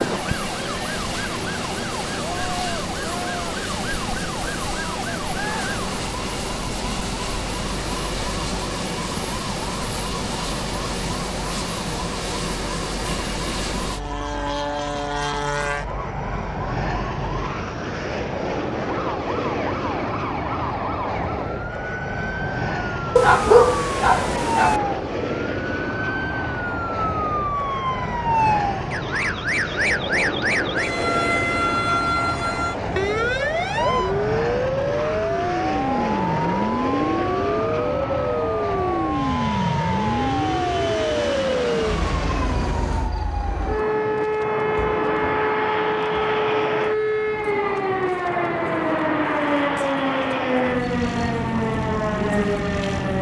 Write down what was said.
(no speech)